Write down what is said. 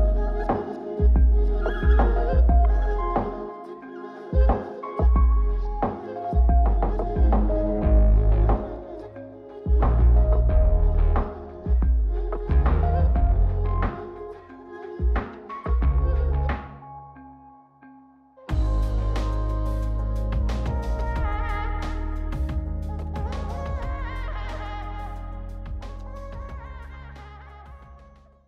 (no speech)